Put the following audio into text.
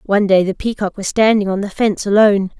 One day the peacock was standing on the fence alone.